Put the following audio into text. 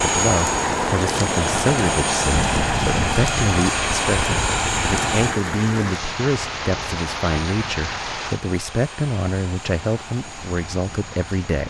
below, that is something similar to City, but effectively expressing its anchor being in the purest depths of his fine nature, but the respect and honor in which I held him were exalted every day.